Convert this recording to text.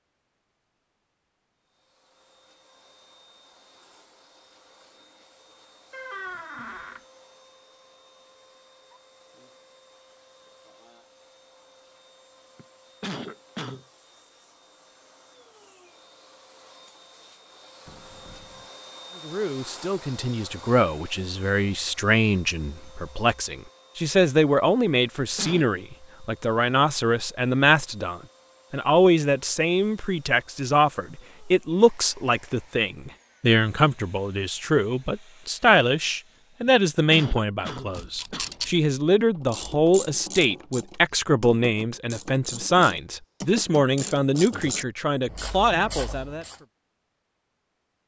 Kangaroo still continues to grow, which is very strange and perplexing. She says they were only made for scenery, like the rhinoceros and the mastodon, and always that same pretext is offered. It looks like the thing. They are uncomfortable, it is true, but stylish, and that is the main point about clothes. She has littered the whole estate with execrable names and offensive signs. This morning found the new creature trying to claw apples out of that...